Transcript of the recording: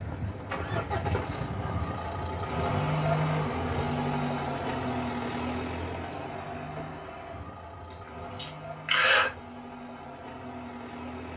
(no speech)